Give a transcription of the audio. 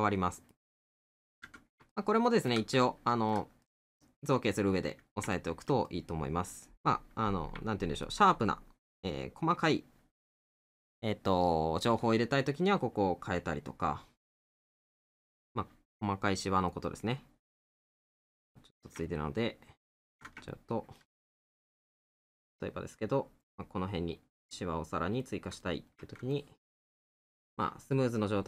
わります。これもですね、一応、造形する上で押さえておくといいと思います。なんて言うんでしょう、シャープな、細かい、情報を入れたいときにはここを変えたりとか、細かいシワのことですね。ちょっとついてるので、ちょっと、例えばですけど、この辺にシワをさらに追加したいってときに、スムーズの状態